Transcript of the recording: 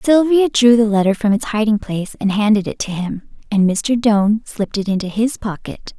Sylvia drew the letter from its hiding place and handed it to him, and Mr. Doan slipped it into his pocket.